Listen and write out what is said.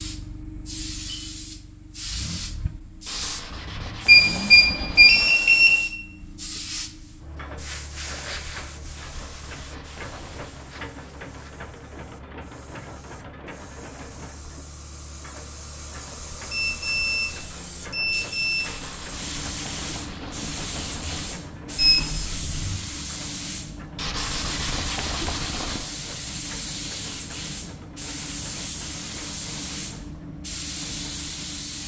(no speech)